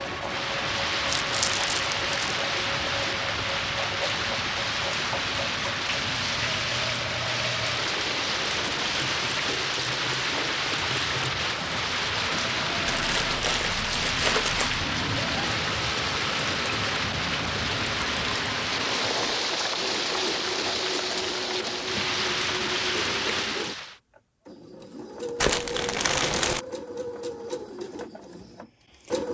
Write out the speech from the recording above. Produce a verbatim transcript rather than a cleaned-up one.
(no speech)